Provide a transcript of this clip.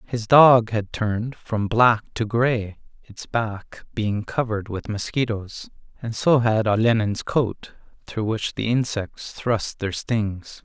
His dog had turned from black to grey, its back being covered with mosquitoes, and so had Olenin's coat, through which the insects thrust their stings.